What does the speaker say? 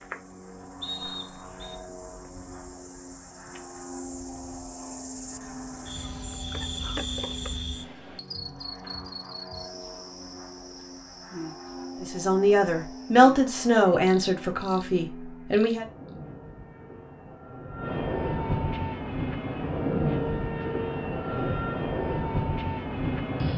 This is on the other. Melted snow answered for coffee, and we had...